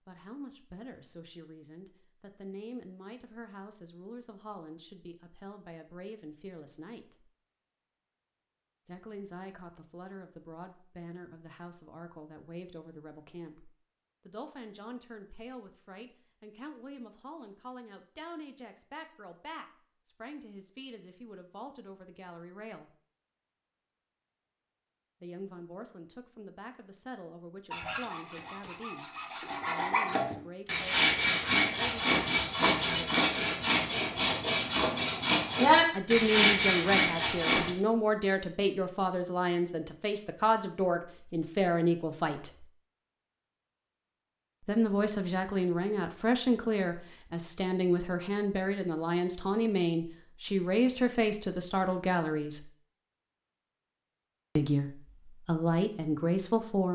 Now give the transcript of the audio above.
But how much better, so she reasoned, that the name and might of her house as rulers of Holland should be upheld by a brave and fearless knight. Jacqueline's eye caught the flutter of the broad banner of the House of Arkell that waved over the rebel camp. The Dauphin John turned pale with fright, and Count William of Holland, calling out, "Down, Ajax! Back, girl, back!" sprang to his feet as if he would have vaulted over the gallery rail. The young von Borsland took from the back of the settle over which it was flung his gabardine. The grey I did mean these young redhats here, and you no more dare to bait your father's lions than to face the cods of Dort in fair and equal fight. Then the voice of Jacqueline rang out fresh and clear, as standing with her hand buried in the lion's tawny mane, she raised her face to the startled galleries. Figure, a light and graceful form,